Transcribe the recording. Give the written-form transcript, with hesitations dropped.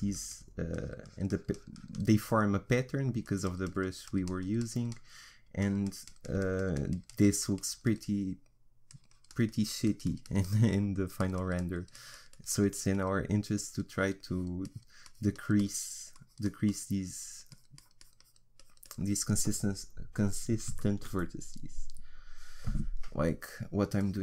these and they form a pattern because of the brush we were using, and this looks pretty shitty in the final render. So it's in our interest to try to decrease these consistent vertices, like what I'm doing